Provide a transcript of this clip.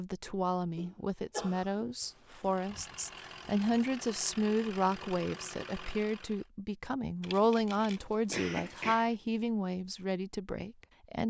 the Tuolumne, with its meadows, forests, and hundreds of smooth rock waves that appeared to be rolling on towards you like high heaving waves ready to break. And